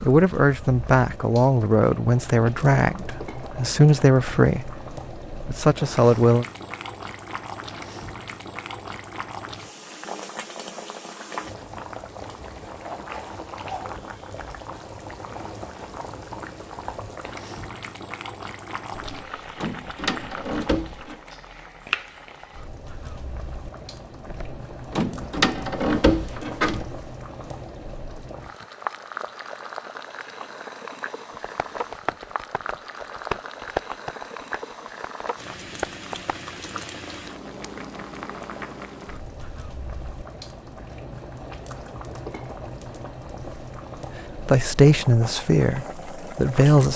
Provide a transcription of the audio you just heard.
It would have urged them back along the road whence they were dragged, as soon as they were free, but such a solid will thy station in the sphere that veils